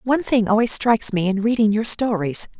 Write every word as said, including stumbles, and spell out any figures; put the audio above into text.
One thing always strikes me in reading your stories.